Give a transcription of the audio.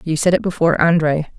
You said it before, Andre.